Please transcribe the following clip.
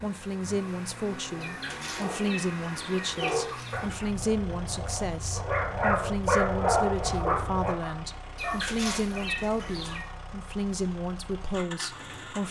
One flings in one's fortune, one flings in one's riches, one flings in one's success, one flings in one's liberty or fatherland, one flings in one's well-being, one flings in one's repose,